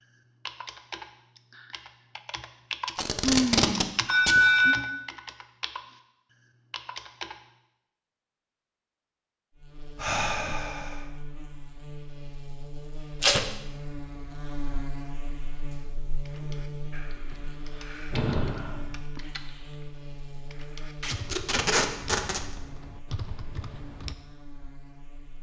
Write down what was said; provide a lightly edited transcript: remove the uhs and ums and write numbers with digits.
(no speech)